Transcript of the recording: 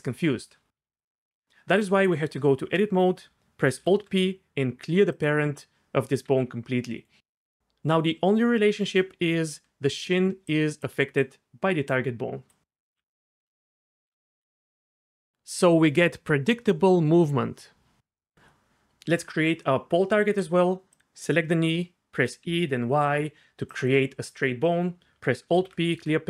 confused. That is why we have to go to edit mode, press Alt-P and clear the parent of this bone completely. Now the only relationship is the shin is affected by the target bone. So we get predictable movement. Let's create a pole target as well. Select the knee, press E, then Y to create a straight bone. Press Alt-P, clear